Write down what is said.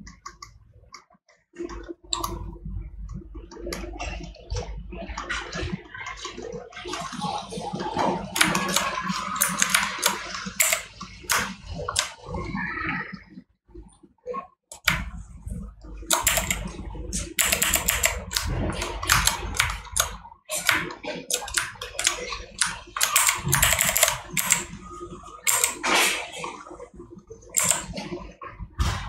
(no speech)